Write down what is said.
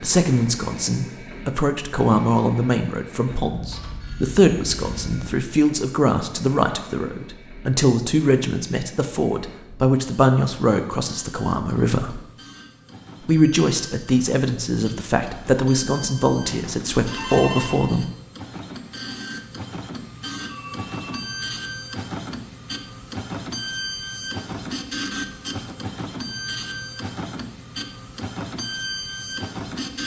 The second Wisconsin approached Coamo along the main road from ponds. The third Wisconsin through fields of grass to the right of the road, until the two regiments met at the ford by which the Banos Road crosses the Coamo River. We rejoiced at these evidences of the fact that the Wisconsin volunteers had swept all before them.